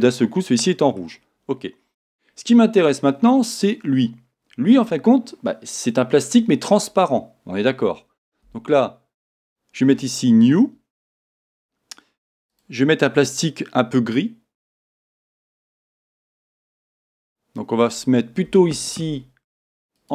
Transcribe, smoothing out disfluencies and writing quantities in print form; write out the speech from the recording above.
D'un seul coup, celui-ci est en rouge. Ok. Ce qui m'intéresse maintenant, c'est lui. Lui, en fin de compte, c'est un plastique, mais transparent. On est d'accord. Donc là, je vais mettre ici New. Je vais mettre un plastique un peu gris. Donc on va se mettre plutôt ici